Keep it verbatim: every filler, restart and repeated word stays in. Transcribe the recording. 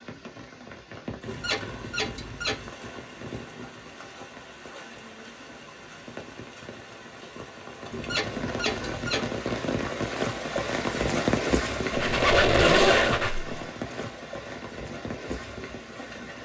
(no speech)